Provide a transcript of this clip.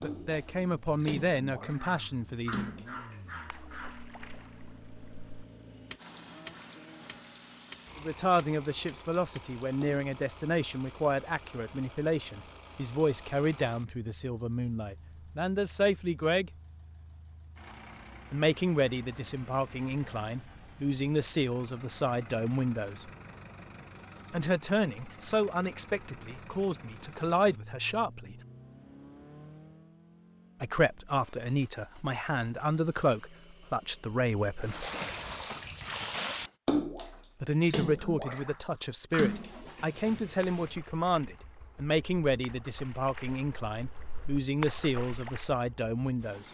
But there came upon me then a compassion for these. Retarding of the ship's velocity when nearing a destination required accurate manipulation. His voice carried down through the silver moonlight. "Land us safely, Greg." And making ready the disembarking incline, losing the seals of the side dome windows. And her turning so unexpectedly caused me to collide with her sharply. I crept after Anita, my hand under the cloak, clutched the ray weapon. But Anita retorted with a touch of spirit. "I came to tell him what you commanded," and making ready the disembarking incline, losing the seals of the side dome windows.